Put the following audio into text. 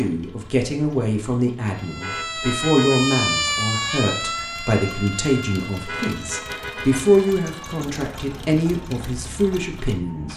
of getting away from the Admiral before your mans are hurt by the contagion of his, before you have contracted any of his foolish opinions